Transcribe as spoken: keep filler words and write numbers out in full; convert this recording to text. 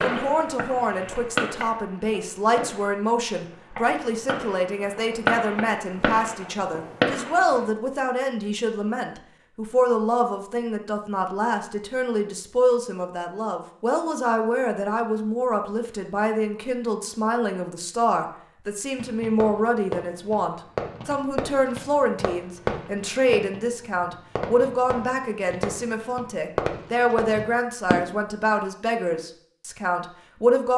From horn to horn, and twixt the top and base, lights were in motion, brightly scintillating as they together met and passed each other. 'Tis well that without end he should lament, who for the love of thing that doth not last, eternally despoils him of that love. Well was I aware that I was more uplifted by the enkindled smiling of the star, that seemed to me more ruddy than its wont. Some who turned Florentines, and trade and discount, would have gone back again to Simefonte, there where their grandsires went about as beggars. Discount would have gone